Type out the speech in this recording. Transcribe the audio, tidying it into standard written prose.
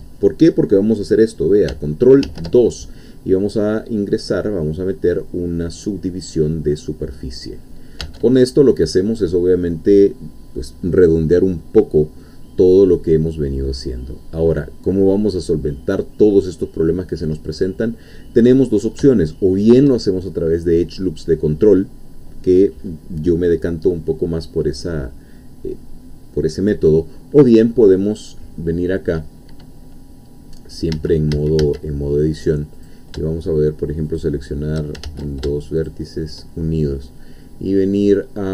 ¿Por qué? Porque vamos a hacer esto, vea, control 2. Y vamos a ingresar, vamos a meter una subdivisión de superficie. Con esto lo que hacemos es obviamente pues, redondear un poco todo lo que hemos venido haciendo. Ahora, ¿cómo vamos a solventar todos estos problemas que se nos presentan? Tenemos dos opciones, o bien lo hacemos a través de Edge Loops de control, que yo me decanto un poco más por ese método, o bien podemos venir acá, siempre en modo edición, y vamos a ver, por ejemplo, seleccionar dos vértices unidos, y venir a